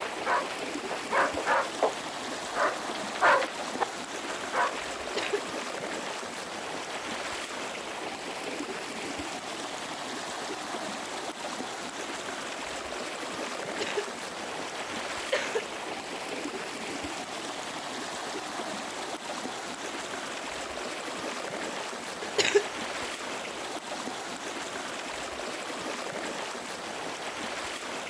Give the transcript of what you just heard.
(no speech)